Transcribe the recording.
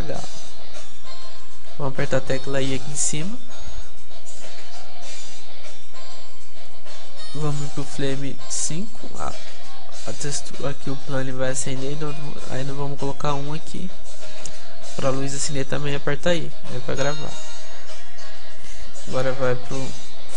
Legal. Vamos apertar a tecla I aqui em cima. Vamos pro Flame 5. A textura aqui, o plano vai acender. Aí nós vamos colocar um aqui para a luz acender também. Aperta aí para gravar. Agora vai pro